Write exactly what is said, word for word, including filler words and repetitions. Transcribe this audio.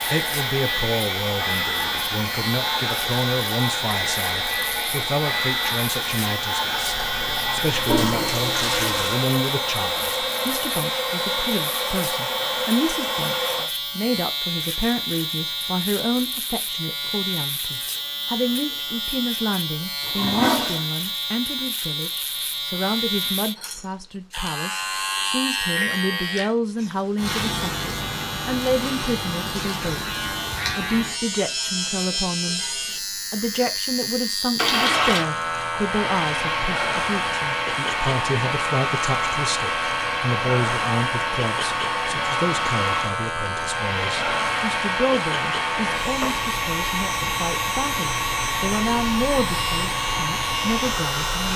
It would be a poor world indeed if one could not give a corner of one's fireside to a fellow creature on such a night as this, especially when that fellow creature is a woman with a child. Mister Bunch was a privileged person, and Missus Bunch made up for his apparent rudeness by her own affectionate cordiality. Having reached Utina's Landing, they marched inland, entered his village, surrounded his mud-plastered palace, seized him amid the yells and howlings of the settlers, and led him prisoner to their boat. A deep dejection fell upon them, a dejection that would have sunk to despair could their eyes have pressed the future. Each party had a flag attached to a stick, and the boys were armed with clubs, such as those carried by the apprentice boys. Mister Bilboy was almost disposed not to fight battle, though a man more disposed to fight never dies in